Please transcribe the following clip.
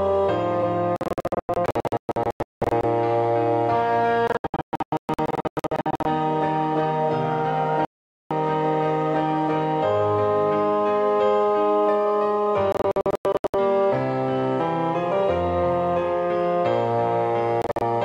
(no speech)